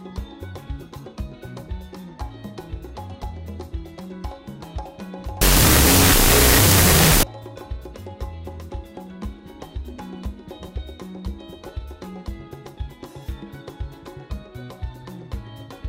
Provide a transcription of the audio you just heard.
(no speech)